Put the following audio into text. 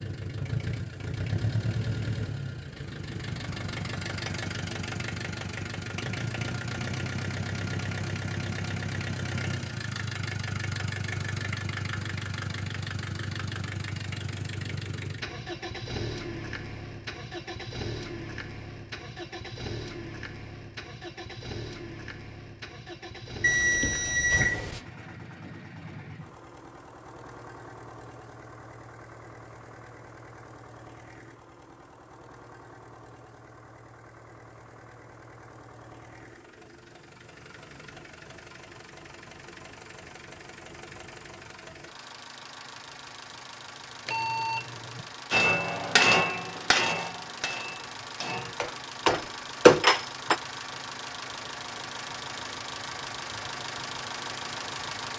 (no speech)